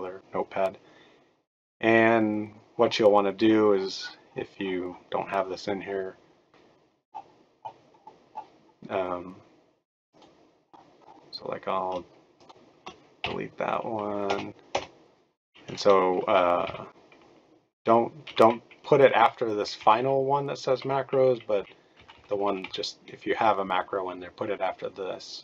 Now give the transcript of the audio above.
notepad. And what you'll want to do is, if you don't have this in here, so like I'll delete that one. And so don't put it after this final one that says macros, but the one, just if you have a macro in there, put it after this